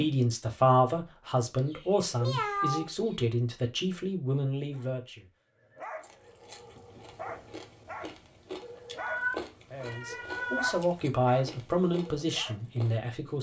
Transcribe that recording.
Obedience to father, husband, or son is exalted into the chiefly womanly virtue. Parents also occupies a prominent position in their ethical